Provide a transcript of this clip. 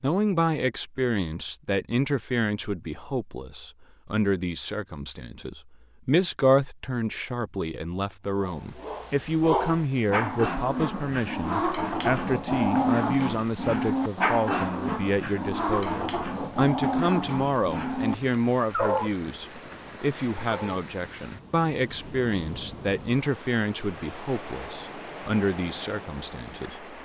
Knowing by experience that interference would be hopeless under these circumstances, Miss Garth turned sharply and left the room. "If you will come here, with Papa's permission, after tea, our views on the subject of Halton will be at your disposal." "I'm to come tomorrow, and hear more of her views, if you have no objection." By experience that interference would be hopeless under these circumstances,